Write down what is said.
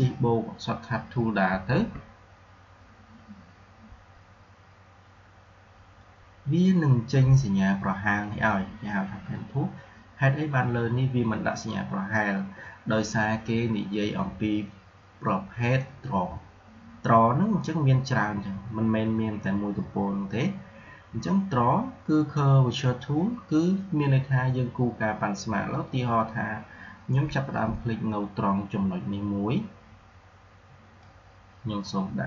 bộ shortcut tool đã tới viên nâng chênh sẽ nhà pro hàng này ơi nhà thằng phèn thuốc hay đấy ban lên đi vì mình đã sẽ nhà pro hàng đôi xa kê nị dây ông pi pro hết trò nó chắc miên tràn mình men tại mùi tụ bồn thế chẳng trò cứ khơ và cho thú cứ miên này tha dân cu cả bàn smart lót ti ho tha nhóm chập đam click ngầu tròn trong nội này muối nhưng xong đã